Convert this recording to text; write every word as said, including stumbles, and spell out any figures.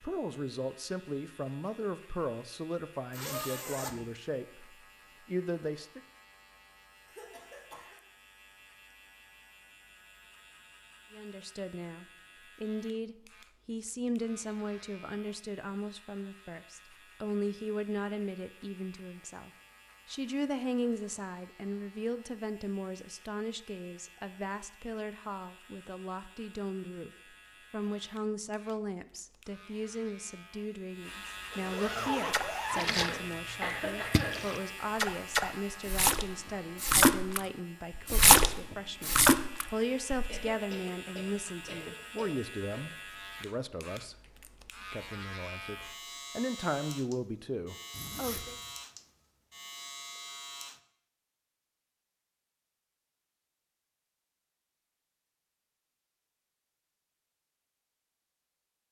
Pearls result simply from mother of pearl solidifying into a globular shape. Either they stick He understood now. Indeed, he seemed in some way to have understood almost from the first, only he would not admit it even to himself. She drew the hangings aside and revealed to Ventimore's astonished gaze a vast pillared hall with a lofty domed roof, from which hung several lamps, diffusing with subdued radiance. "Now look here," said Ventimore sharply, for it was obvious that Mister Rapkin's studies had been lightened by copious refreshment. "Pull yourself together, man, and listen to me." "We're used to them, the rest of us," Captain Nemo answered. "And in time you will be too." "Oh,